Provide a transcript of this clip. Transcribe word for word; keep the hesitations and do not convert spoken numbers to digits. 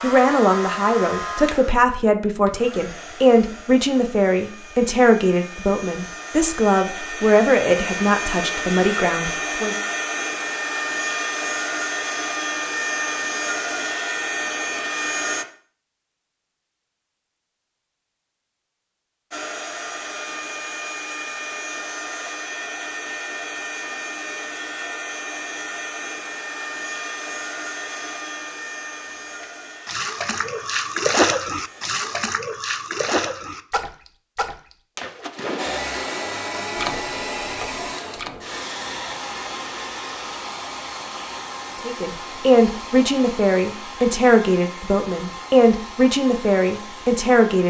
He ran along the high road, took the path he had before taken, and, reaching the ferry, interrogated the boatman. This glove, wherever it had not touched the muddy ground, was taken, and, reaching the ferry, interrogated the boatman, and, reaching the ferry, interrogated